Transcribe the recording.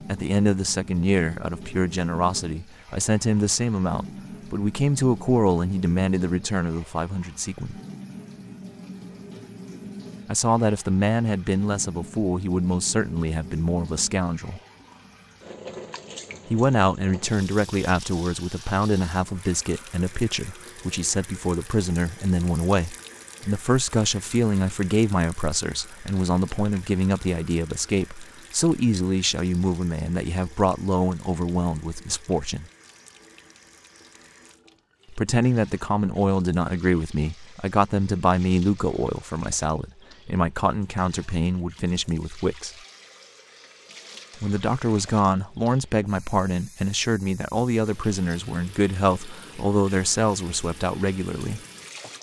At the end of the second year, out of pure generosity, I sent him the same amount, but we came to a quarrel and he demanded the return of the 500 sequin. I saw that if the man had been less of a fool, he would most certainly have been more of a scoundrel. He went out and returned directly afterwards with 1.5 pounds of biscuit and a pitcher, which he set before the prisoner and then went away. In the first gush of feeling, I forgave my oppressors and was on the point of giving up the idea of escape. So easily shall you move a man that you have brought low and overwhelmed with misfortune. Pretending that the common oil did not agree with me, I got them to buy me Lucca oil for my salad, and my cotton counterpane would finish me with wicks. When the doctor was gone, Lawrence begged my pardon and assured me that all the other prisoners were in good health, although their cells were swept out regularly.